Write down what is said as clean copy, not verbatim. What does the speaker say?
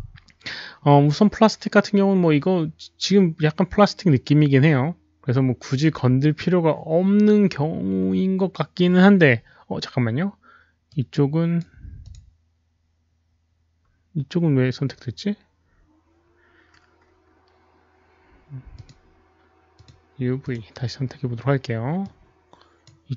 우선 플라스틱 같은 경우는 뭐 이거 지금 약간 플라스틱 느낌이긴 해요. 그래서 뭐 굳이 건들 필요가 없는 경우인 것 같기는 한데, 잠깐만요. 이쪽은 왜 선택됐지? UV 다시 선택해 보도록 할게요.